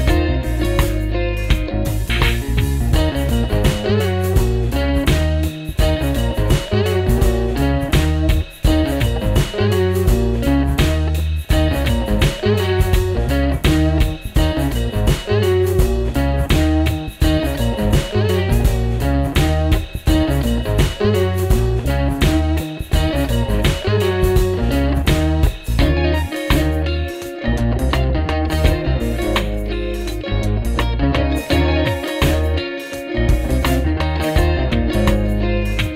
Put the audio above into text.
(no speech)